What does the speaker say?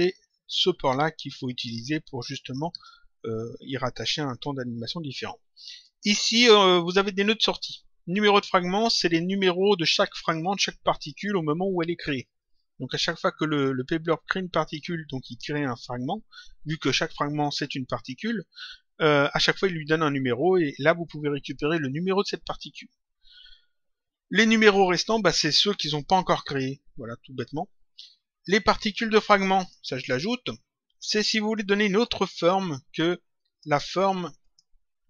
c'est ce port-là qu'il faut utiliser pour justement y rattacher un temps d'animation différent. Ici, vous avez des nœuds de sortie. Numéro de fragment, c'est les numéros de chaque fragment, de chaque particule au moment où elle est créée. Donc à chaque fois que le PayBlurb crée une particule, donc il crée un fragment, vu que chaque fragment c'est une particule, à chaque fois il lui donne un numéro, et là vous pouvez récupérer le numéro de cette particule. Les numéros restants, bah, c'est ceux qu'ils n'ont pas encore créés, voilà, tout bêtement. Les particules de fragments, ça je l'ajoute, c'est si vous voulez donner une autre forme que la forme